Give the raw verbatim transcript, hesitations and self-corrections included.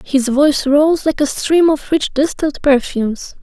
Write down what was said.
His voice rolls like a stream of rich distilled perfumes.